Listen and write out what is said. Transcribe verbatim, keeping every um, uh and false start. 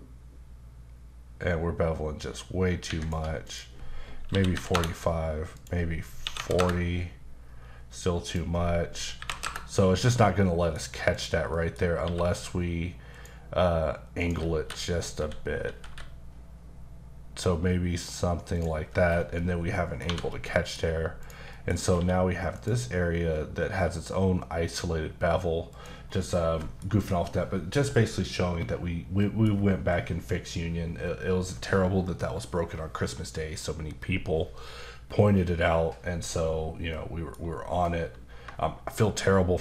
and we're beveling just way too much. Maybe forty-five, maybe forty, still too much. So it's just not going to let us catch that right there unless we uh, angle it just a bit. So maybe something like that, and then we have an angle to catch there. And so now we have this area that has its own isolated bevel, just um, goofing off that, but just basically showing that we, we, we went back and fixed Union. It, it was terrible that that was broken on Christmas Day. So many people pointed it out, and so, you know, we were, we were on it. Um, I feel terrible